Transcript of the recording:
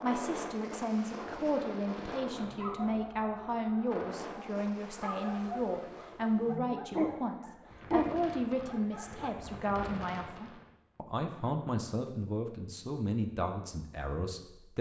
My sister extends a cordial invitation to you to make our home yours during your stay in New York, and will write you at once. I've already written Miss Tebbs regarding my offer." I found myself involved in so many doubts and errors